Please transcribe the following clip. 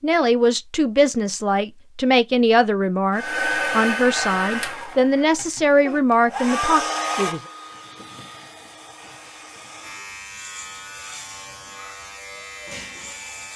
Nellie was too businesslike to make any other remark on her side than the necessary remark in the pocket.